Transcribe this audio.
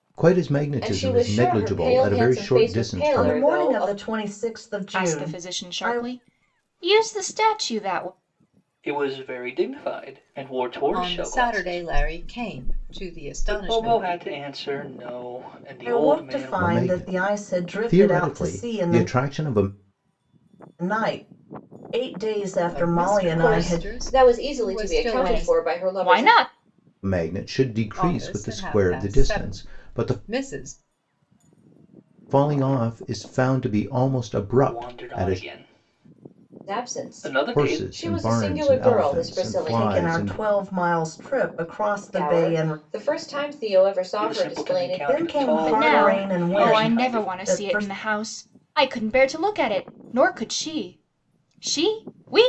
Quite as magnetism is negligible at a very short distance from it. On the morning of the 26th of June, asked the physician sharply. Use the statue that way. It was very dignified and wore tortoiseshell glasses. On Saturday, Larry came, to the astonishment. Bobo had to answer no, and the old man... to find that the ice had drifted out to sea in the attraction of a night. 8 days after Molly and I had... That was easily to be accounted for by her lovers. Why not? Magnet should decrease with the square of the distance, but the falling off is found to be almost abrupt at its absence. Horses she was a singular girl, this Priscilla, taking our 12 miles trip across the bay, and the first time Theo ever saw her displaying it. Then came hard rain and wind. Oh, I never want to see it in the house. I couldn't bear to look at it, nor could she. She? We